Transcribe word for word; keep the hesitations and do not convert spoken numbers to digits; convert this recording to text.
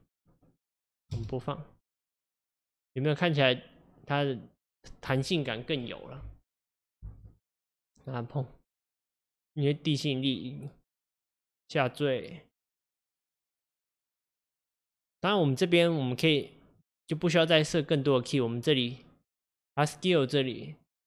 我们播放，有没有看起来它的弹性感更有了？让它碰，因为地心引力下坠。当然，我们这边我们可以就不需要再设更多的 key， 我们这里 A S C I I 这里